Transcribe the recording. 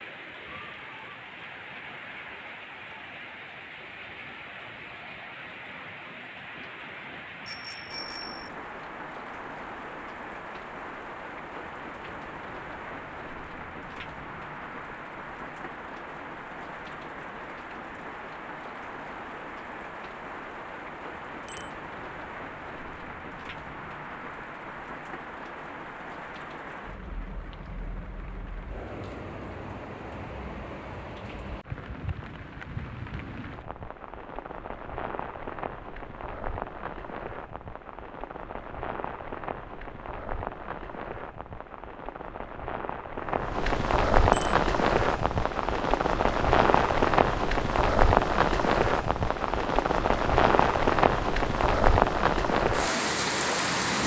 (no speech)